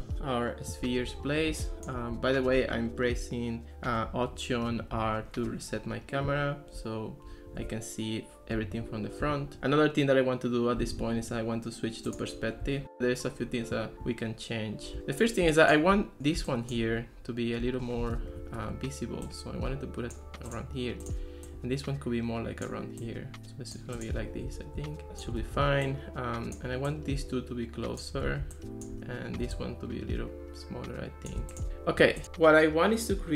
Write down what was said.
our spheres place. By the way, I'm pressing Option R to reset my camera so I can see everything from the front. Another thing that I want to do at this point is I want to switch to perspective. There's a few things that we can change. The first thing is that I want this one here to be a little more visible, so I wanted to put it around here. And this one could be more like around here. So this is gonna be like this, I think. That should be fine. And I want these two to be closer and this one to be a little smaller, I think. Okay, what I want is to create